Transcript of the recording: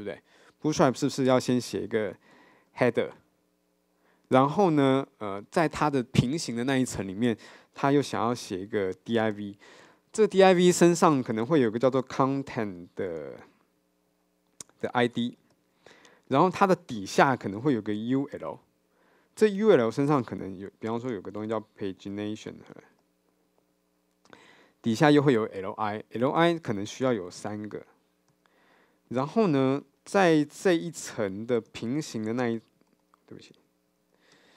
对不对 ？Bootstrap 是不是要先写一个 header， 然后呢，在它的平行的那一层里面，它又想要写一个 div， 这个 div 身上可能会有一个叫做 content 的 id， 然后它的底下可能会有个 ul， 这 ul 身上可能有，比方说有个东西叫 pagination， 底下又会有 li 可能需要有3个，然后呢，在这一层的平行的对不起，